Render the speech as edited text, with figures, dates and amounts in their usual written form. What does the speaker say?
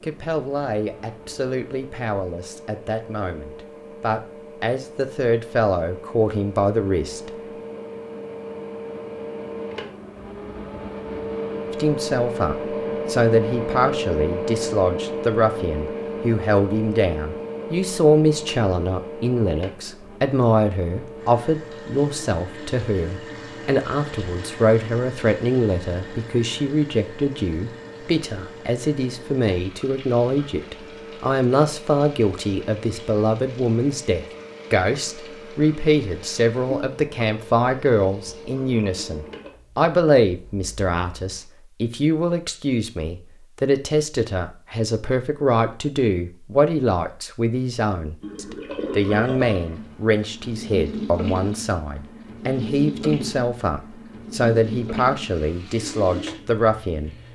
Capel lay absolutely powerless at that moment, but as the third fellow caught him by the wrist, he himself up so that he partially dislodged the ruffian who held him down. You saw Miss Challoner in Lenox, admired her, offered yourself to her, and afterwards wrote her a threatening letter because she rejected you. Bitter as it is for me to acknowledge it, I am thus far guilty of this beloved woman's death. Ghost, repeated several of the campfire girls in unison. I believe, Mr. Artis, if you will excuse me, that a testator has a perfect right to do what he likes with his own. The young man wrenched his head on one side and heaved himself up so that he partially dislodged the ruffian